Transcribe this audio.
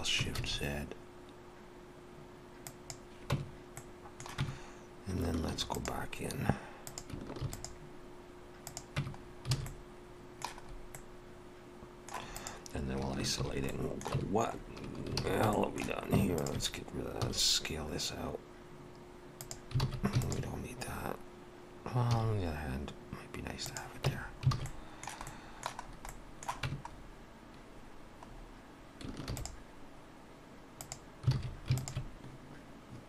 Shift Z. And then let's go back in. And then we'll isolate it and we'll go, what the hell have we done here? Let's get rid of that. Let's scale this out. We don't need that. Well, on the other hand, it might be nice to have it there.